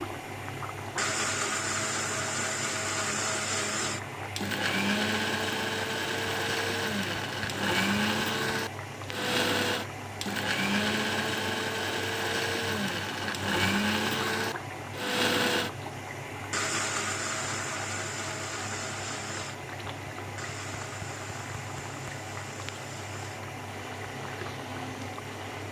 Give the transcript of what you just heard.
(no speech)